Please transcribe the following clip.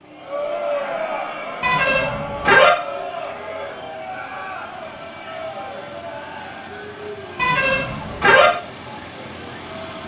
(no speech)